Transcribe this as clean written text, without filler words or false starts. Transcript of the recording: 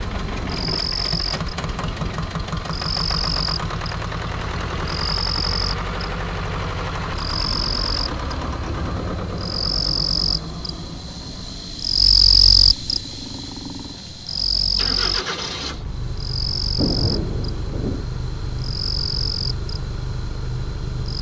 (no speech)